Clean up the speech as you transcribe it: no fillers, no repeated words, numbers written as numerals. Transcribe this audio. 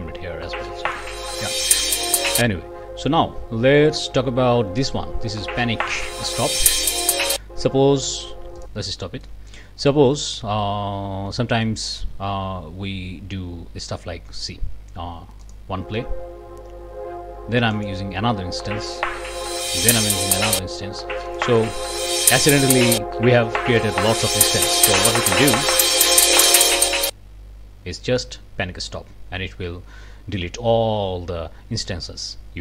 it here as well. So, yeah. Anyway, so now let's talk about this one. This is panic stop. Suppose, let's stop it. Suppose sometimes we do stuff like one play, then I'm using another instance, then I'm using another instance. So accidentally we have created lots of instances. So what we can do is just panic stop, and it will delete all the instances